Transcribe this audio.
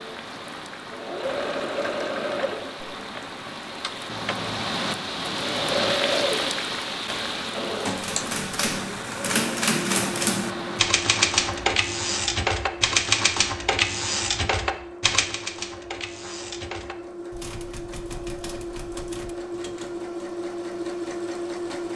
(no speech)